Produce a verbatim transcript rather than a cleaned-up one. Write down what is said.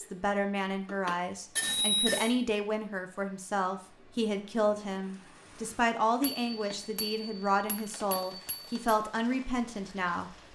the better man in her eyes, and could any day win her for himself, he had killed him. Despite all the anguish the deed had wrought in his soul, he felt unrepentant now,